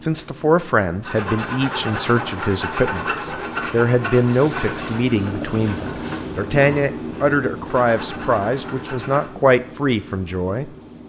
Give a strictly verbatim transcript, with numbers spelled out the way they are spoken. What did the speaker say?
Since the four friends had been each in search of his equipments, there had been no fixed meeting between them. D'Artagnan uttered a cry of surprise which was not quite free from joy.